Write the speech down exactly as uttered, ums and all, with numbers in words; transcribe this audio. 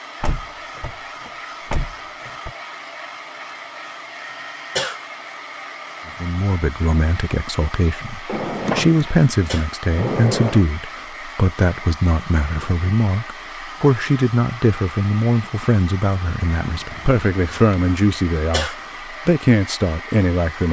In morbid romantic exaltation. She was pensive the next day, and subdued, but that was not matter for remark, for she did not differ from the mournful friends about her in that respect. Perfectly firm and juicy they are. They can't start any lacrymal